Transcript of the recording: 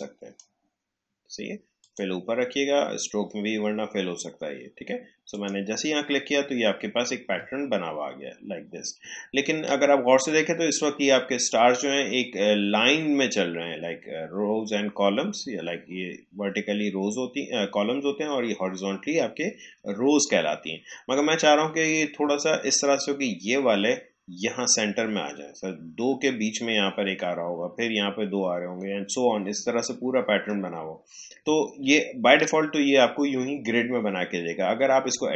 सकते हैं। सही है, फिल ऊपर रखिएगा, स्ट्रोक में भी वरना फेल हो सकता है ये, ठीक है। सो मैंने जैसे यहाँ क्लिक किया तो ये आपके पास एक पैटर्न बना हुआ आ गया लाइक दिस। लेकिन अगर आप गौर से देखें तो इस वक्त ये आपके स्टार्स जो हैं एक लाइन में चल रहे हैं, लाइक रोज एंड कॉलम्स, या लाइक ये वर्टिकली रोज होती कॉलम्स होते हैं और ये हॉरिजॉन्टली आपके रोज कहलाती हैं। मगर मैं चाह रहा हूँ कि ये थोड़ा सा इस तरह से कि ये वाले यहाँ सेंटर में आ जाए, सर 2 के बीच में यहाँ पर एक आ रहा होगा, फिर यहाँ पे 2 आ रहे होंगे एंड सो ऑन, इस तरह से पूरा पैटर्न बना हो। तो ये बाय डिफॉल्ट तो ये आपको यूं ही ग्रिड में बना के देगा। अगर आप इसको